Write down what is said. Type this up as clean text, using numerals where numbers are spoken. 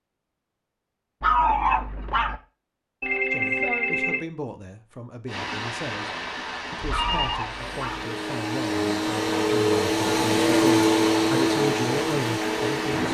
Jelly, which had been bought there from a bin in the cellars. It was part of a quantity of found wine and its original owner had been